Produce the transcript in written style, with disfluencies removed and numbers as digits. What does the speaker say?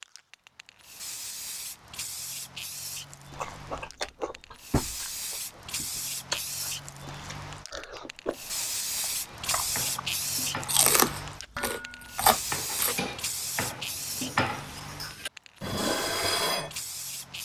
(no speech)